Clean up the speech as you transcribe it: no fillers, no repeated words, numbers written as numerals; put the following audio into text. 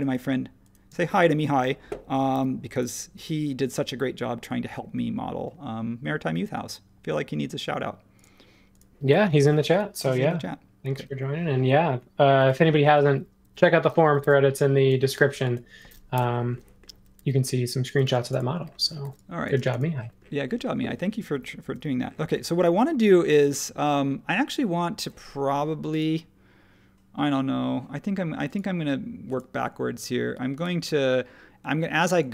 to my friend. Say hi to Mihai, because he did such a great job trying to help me model Maritime Youth House. I feel like he needs a shout out. Yeah, he's in the chat. So yeah, thanks for joining. And yeah, if anybody hasn't, check out the forum thread. It's in the description. You can see some screenshots of that model. So all right, good job, Mihai. Yeah, good job, Mihai. Thank you for doing that. Okay, so what I want to do is I actually want to probably, I don't know. I think I'm going to work backwards here. I'm going to as I